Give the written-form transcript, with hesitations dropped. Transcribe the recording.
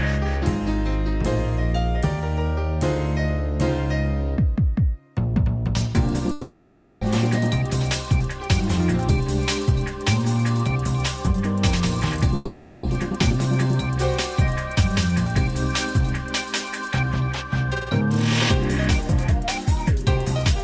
(no speech)